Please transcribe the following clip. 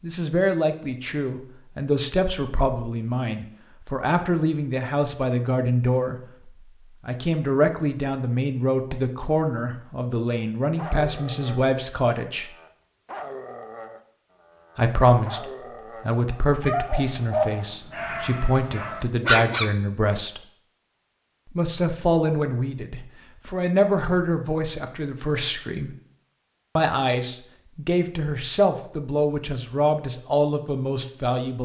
This is very likely true, and those steps were probably mine, for after leaving the house by the garden door, I came directly down the main road to the corner of the lane, running past Mrs. Webb's cottage. I promised, and with perfect peace in her face, she pointed to the dagger in her breast. Must have fallen when we did, for I never heard her voice after the first scream. My eyes gave to herself the blow which has robbed us all of a most valuable